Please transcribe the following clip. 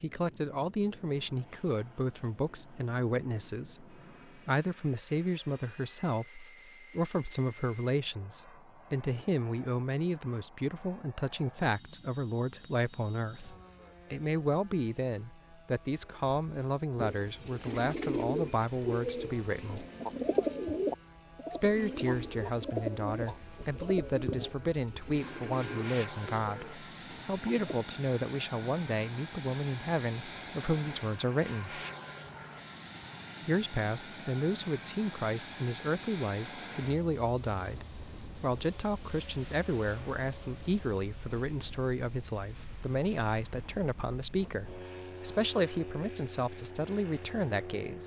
He collected all the information he could, both from books and eyewitnesses, either from the Saviour's mother herself, or from some of her relations, and to him we owe many of the most beautiful and touching facts of our Lord's life on earth. It may well be, then, that these calm and loving letters were the last of all the Bible words to be written. Spare your tears, dear husband and daughter, and believe that it is forbidden to weep for one who lives in God. How beautiful to know that we shall one day meet the woman in heaven of whom these words are written. Years passed, and those who had seen Christ in his earthly life had nearly all died, while Gentile Christians everywhere were asking eagerly for the written story of his life, the many eyes that turn upon the speaker, especially if he permits himself to steadily return that gaze.